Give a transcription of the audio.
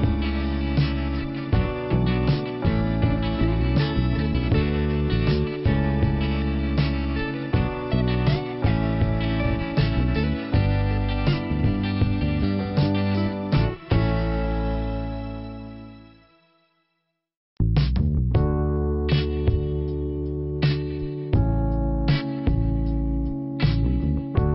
(no speech)